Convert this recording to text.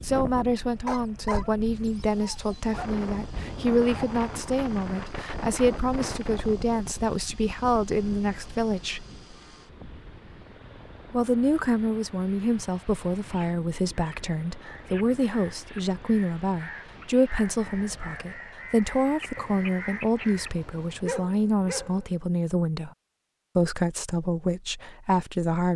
So matters went on till one evening Dennis told Tiffany that he really could not stay a moment, as he had promised to go to a dance that was to be held in the next village. While the newcomer was warming himself before the fire with his back turned, the worthy host, Jacqueline Robert, drew a pencil from his pocket, then tore off the corner of an old newspaper which was lying on a small table near the window. Postcard stubble which, after the harvest,